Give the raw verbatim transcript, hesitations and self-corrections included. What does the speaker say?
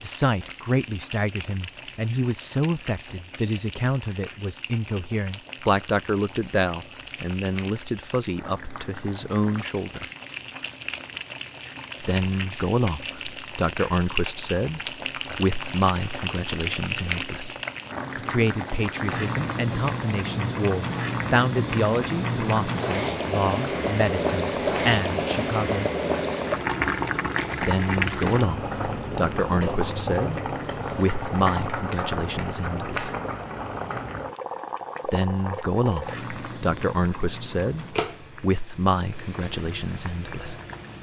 The sight greatly staggered him, and he was so affected that his account of it was incoherent. Black Doctor looked at Dal, and then lifted Fuzzy up to his own shoulder. "Then go along," Doctor Arnquist said, "with my congratulations and blessing." He created patriotism and taught the nation's war, founded theology, philosophy, law, medicine, and Chicago. "Then go along," Doctor Arnquist said, "with my congratulations and blessing." "Then go along," Doctor Arnquist said, "with my congratulations and blessing."